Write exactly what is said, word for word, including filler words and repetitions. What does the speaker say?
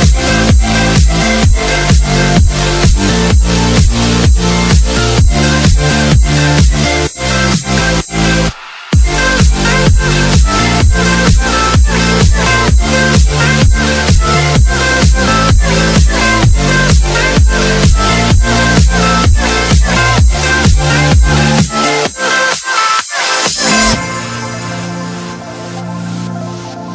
(no speech)